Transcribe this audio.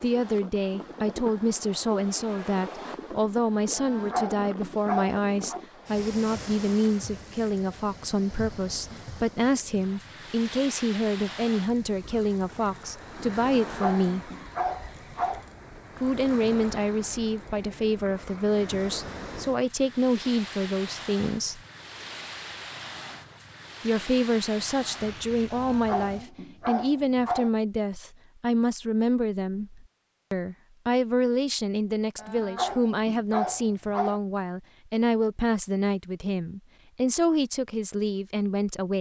The other day I told Mr. So-and-so that, although my son were to die before my eyes, I would not be the means of killing a fox on purpose, but asked him, in case he heard of any hunter killing a fox, to buy it for me. Food and raiment I receive by the favor of the villagers, so I take no heed for those things. Your favors are such that during all my life, and even after my death, I must remember them. I have a relation in the next village whom I have not seen for a long while, and I will pass the night with him." And so he took his leave and went away.